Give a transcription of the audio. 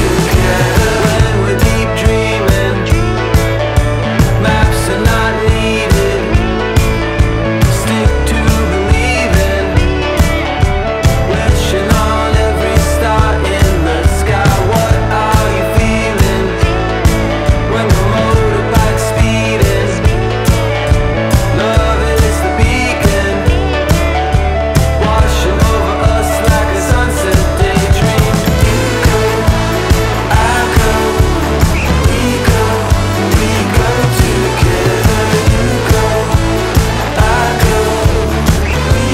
(no speech)